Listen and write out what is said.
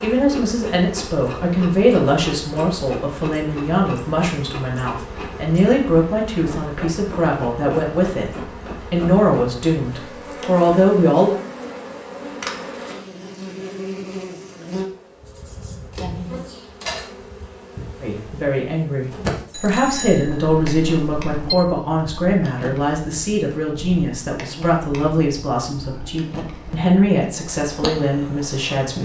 Even as Mrs. Ennis spoke, I conveyed a luscious morsel of filet mignon with mushrooms to my mouth, and nearly broke my tooth on a piece of gravel that went with it. And Nora was doomed, for although we all very angry. Perhaps hid in the dull residuum of my poor but honest grey matter lies the seed of real genius that will sprout the loveliest blossoms of achievement. Henriette successfully landed Mrs. Shadd's